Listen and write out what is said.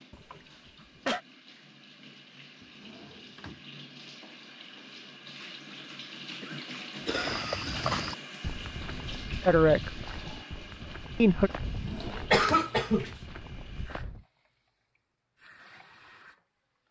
Correct. In her